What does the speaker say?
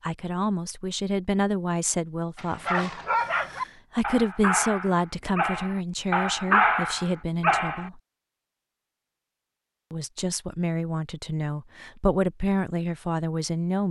I could almost wish it had been otherwise, said Will thoughtfully. I could have been so glad to comfort her and cherish her if she had been in trouble. It was just what Mary wanted to know, but what apparently her father was in no